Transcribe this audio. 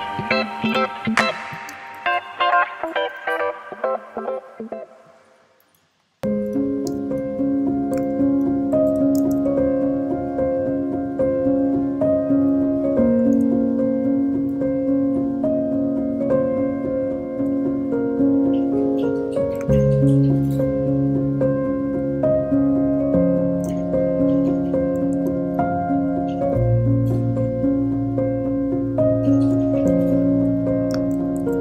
(no speech)